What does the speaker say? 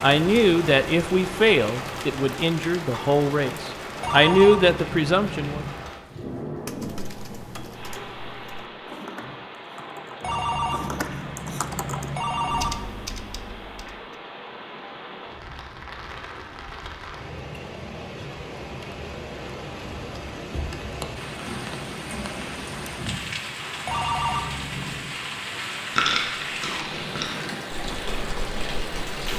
I knew that if we failed, it would injure the whole race. I knew that the presumption was...